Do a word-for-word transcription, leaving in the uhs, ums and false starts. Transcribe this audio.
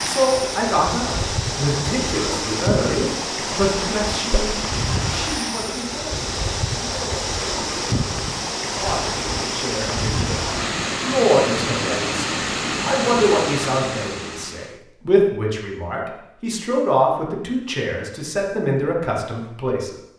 So I got her ridiculously early, but that she, she wasn't early. Lord, Mister Benz, I wonder what Miss Aunt would say. With which remark, he strode off with the two chairs to set them in their accustomed places.